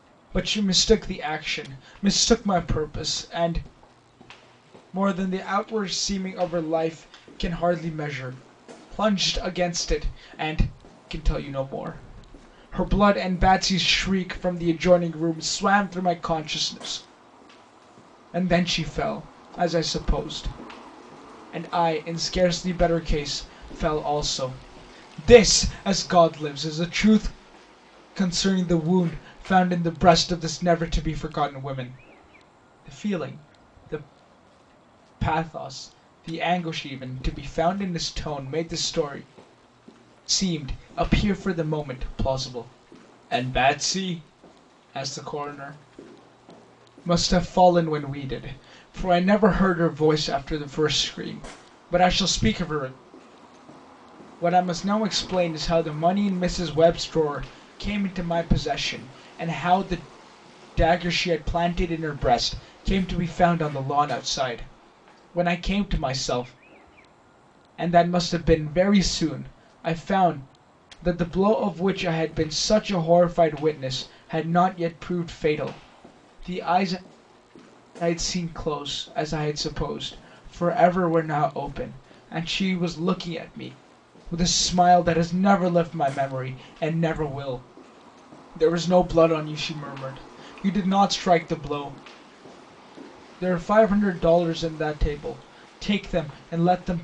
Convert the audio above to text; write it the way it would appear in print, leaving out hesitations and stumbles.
But you mistook the action, mistook my purpose, and, more than the outward seeming of her life can hardly measure, plunged against it, and can tell you no more. Her blood and Batsy's shriek from the adjoining room swam through my consciousness. And then she fell, as I supposed. And I, in scarcely better case, fell also. This, as God lives, is the truth concerning the wound found in the breast of this never-to-be-forgotten woman. The feeling, the pathos, the anguish even, to be found in this tone made the story appear for the moment plausible. And Batsy, asked the coroner, must have fallen when we did, for I never heard her voice after the first scream. But I shall speak of her. What I must now explain is how the money in Mrs. Webb's drawer came into my possession, and how the dagger she had planted in her breast came to be found on the lawn outside. When I came to myself, and that must have been very soon, I found that the blow of which I had been such a horrified witness had not yet proved fatal. The eyes I had seen close, as I had supposed, forever were now open, and she was looking at me with a smile that has never left my memory, and never will. "There was no blood on you," she murmured. "You did not strike the blow. There are $500 in that table. Take them and let them